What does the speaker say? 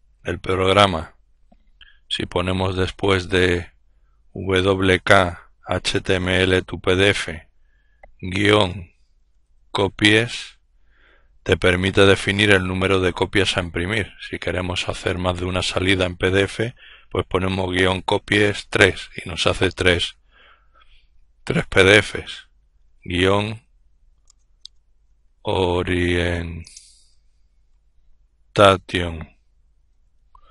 el programa. Si ponemos después de wk html tu pdf guión copies, te permite definir el número de copias a imprimir. Si queremos hacer más de una salida en PDF, pues ponemos guión copies 3 y nos hace 3 PDFs. Guión orientation